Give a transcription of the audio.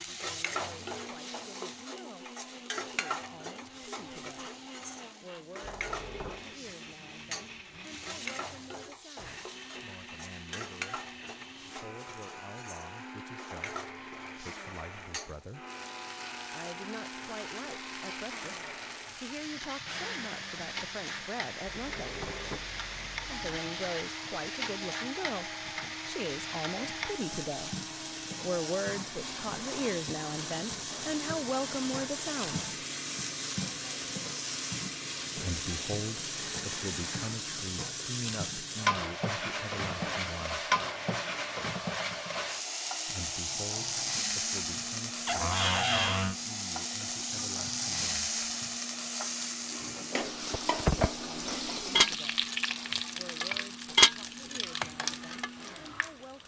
Brother? I did not quite like at breakfast to hear you talk so much about the French bread at Norfolk. Catherine Joe is quite a good-looking girl. She is almost pretty today, were words which caught her ears now and then, and how welcome were the sounds. And behold, it will become a tree springing up in you into everlasting life. And behold, it will become a tree